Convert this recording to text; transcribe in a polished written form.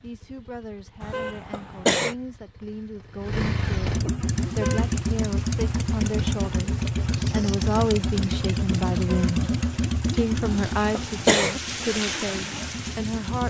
These two brothers had on their ankles rings that gleamed with golden steel. Their black hair was thick upon their shoulders, and was always being shaken by the wind. King from her eyes to hid her face, and her heart